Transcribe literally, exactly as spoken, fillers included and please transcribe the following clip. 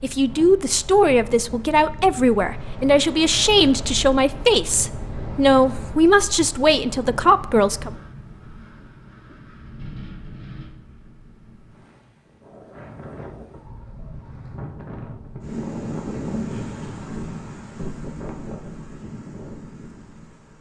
If you do, the story of this will get out everywhere, and I shall be ashamed to show my face. No, we must just wait until the cop girls come.